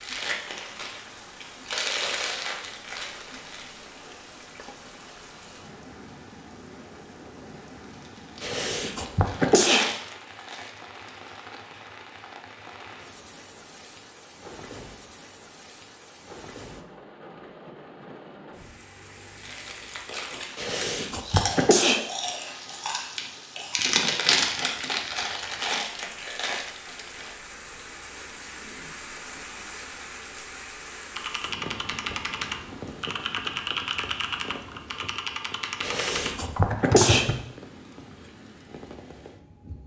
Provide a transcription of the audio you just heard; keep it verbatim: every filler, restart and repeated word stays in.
(no speech)